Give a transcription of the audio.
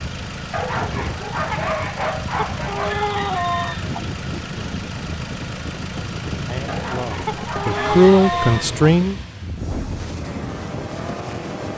Man love, a cruel constraint